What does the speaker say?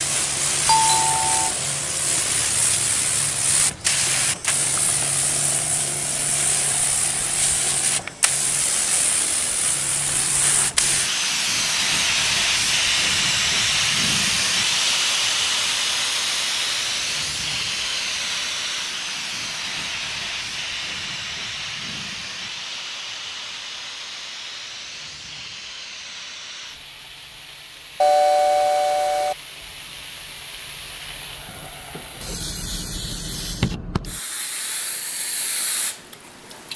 (no speech)